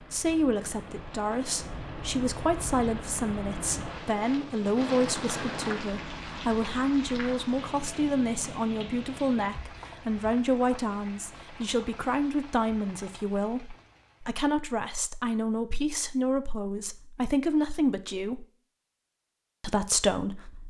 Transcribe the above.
"Say you will accept it, Doris." She was quite silent for some minutes. Then a low voice whispered to her, "I will hang jewels more costly than this on your beautiful neck and round your white arms. You shall be crowned with diamonds if you will." "I cannot rest. I know no peace nor repose. I think of nothing but you." "To that stone."